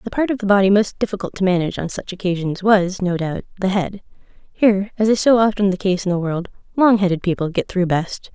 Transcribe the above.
The part of the body most difficult to manage on such occasions was, no doubt, the head. Here, as is so often the case in the world, long-headed people get through best.